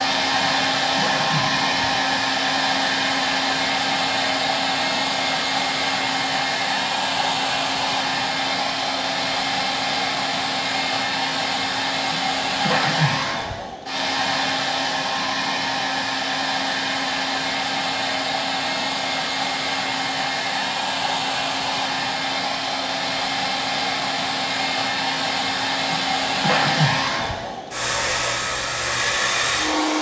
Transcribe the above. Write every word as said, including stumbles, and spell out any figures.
(no speech)